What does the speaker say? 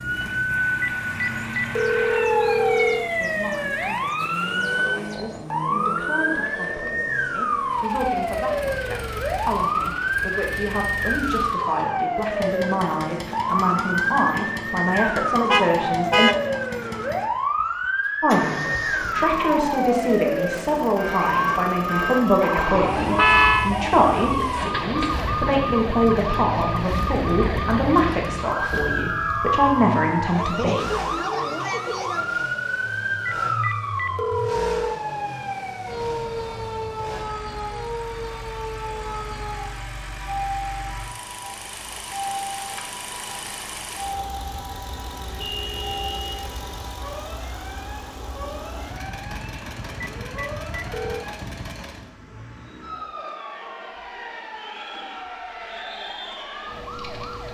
You have unjustifiably blackened in my eyes a man whom I, by my efforts and exertions, treacherously deceiving me several times by making humbugging appointments, you tried, it seems, to make me play the part of a fool and a laughing-stock for you, which I never intend to be.